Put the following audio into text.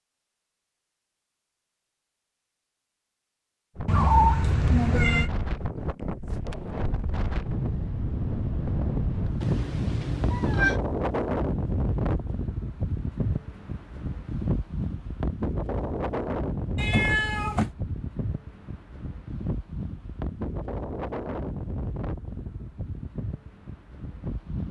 (no speech)